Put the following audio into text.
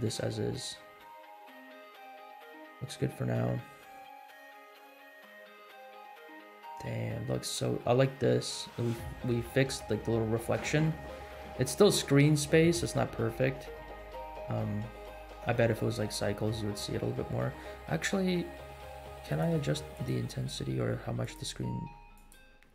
this as is. Looks good for now. Damn, looks so... I like this. We fixed like the little reflection. It's still screen space. It's not perfect. I bet if it was like cycles, you would see it a little bit more. Actually, can I adjust the intensity or how much the screen